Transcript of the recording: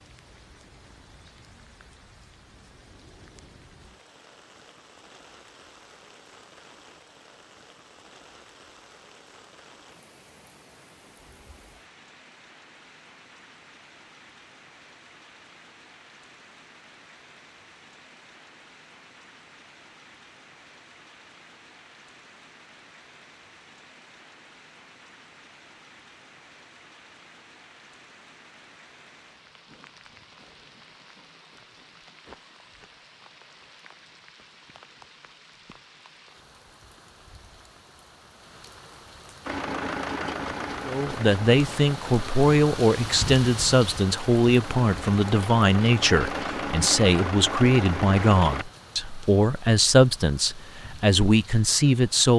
That they think corporeal or extended substance wholly apart from the divine nature, and say it was created by God, or as substance, as we conceive it so